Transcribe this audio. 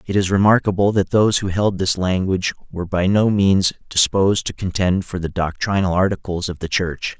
It is remarkable that those who held this language were by no means disposed to contend for the doctrinal articles of the Church.